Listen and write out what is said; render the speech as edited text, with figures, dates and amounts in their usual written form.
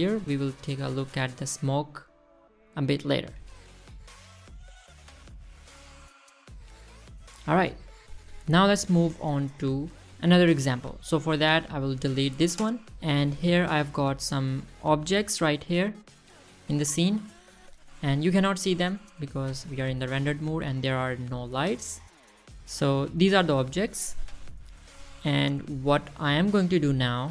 Here we will take a look at the smoke a bit later. Alright, now let's move on to another example. So for that I will delete this one, and here I've got some objects right here in the scene, and you cannot see them because we are in the rendered mode and there are no lights. So these are the objects, and what I am going to do now